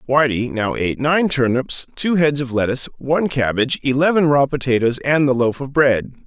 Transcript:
Whitey now ate 9 turnips, 2 heads of lettuce, 1 cabbage, 11 raw potatoes, and the loaf of bread.